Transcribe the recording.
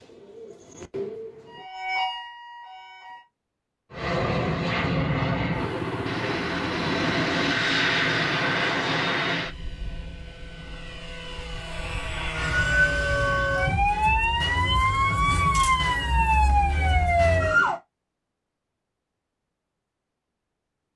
(no speech)